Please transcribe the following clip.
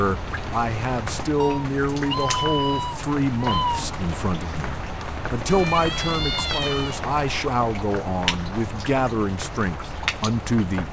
I have still nearly the whole 3 months in front of me. Until my term expires, I shall go on with gathering strength unto the